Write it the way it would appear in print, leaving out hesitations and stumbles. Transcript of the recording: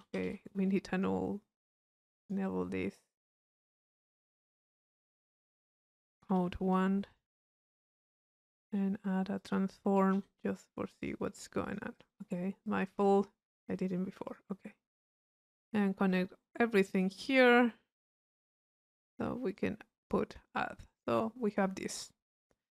Okay, we need to enable this. Out 1 and add a transform just for see what's going on. Okay, my fault, I didn't before. Okay, and connect everything here so we can put add. So we have this.